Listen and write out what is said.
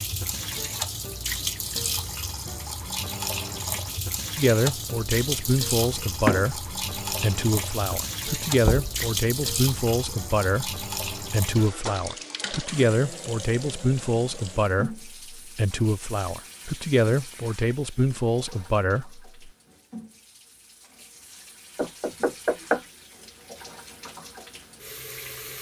Together 4 tablespoonfuls of butter and 2 of flour. Cook together 4 tablespoonfuls of butter and 2 of flour. Cook together 4 tablespoonfuls of butter and 2 of flour. Cook together 4 tablespoonfuls of butter .